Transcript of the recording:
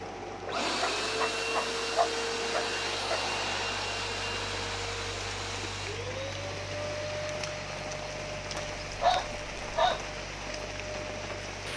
(no speech)